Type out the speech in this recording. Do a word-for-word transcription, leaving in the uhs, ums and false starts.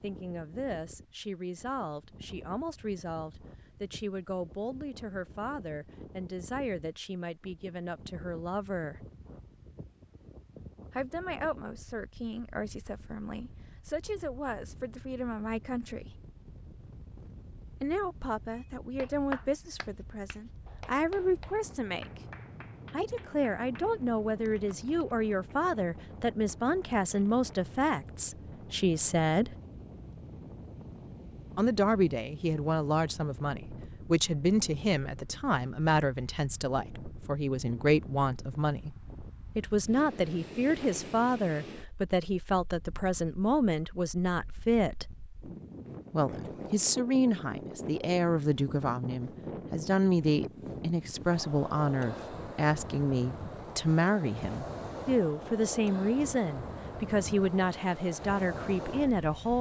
Thinking of this, she resolved, she almost resolved, that she would go boldly to her father and desire that she might be given up to her lover. "I have done my utmost, Sir King," Archy said firmly, "such as it was, for the freedom of my country. And now, papa, that we are done with business for the present, I have a request to make." "I declare I don't know whether it is you or your father that Miss Boncassen most affects," she said. On the Derby Day he had won a large sum of money, which had been to him at the time a matter of intense delight, for he was in great want of money. It was not that he feared his father, but that he felt that the present moment was not fit. "Well then, His Serene Highness, the heir of the Duke of Omnium, has done me the inexpressible honour of asking me to marry him." Do, for the same reason, because he would not have his daughter creep in at a hole.